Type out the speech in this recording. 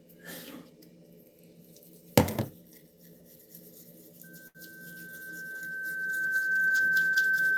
(no speech)